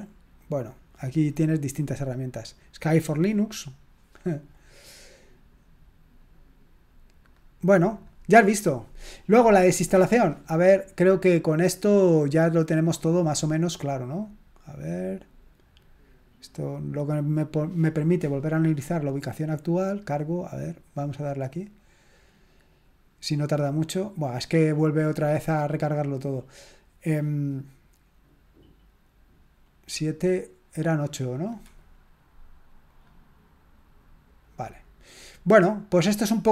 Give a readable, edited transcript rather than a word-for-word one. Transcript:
Bueno, aquí tienes distintas herramientas. Sky for Linux. Bueno, ya has visto. Luego la desinstalación. A ver, creo que con esto ya lo tenemos todo más o menos claro, ¿no? A ver. Esto lo que me permite volver a analizar la ubicación actual. Cargo. A ver, vamos a darle aquí. Si no tarda mucho. Bueno, es que vuelve otra vez a recargarlo todo. 7, eran 8, ¿no? Vale. Bueno, pues esto es un poco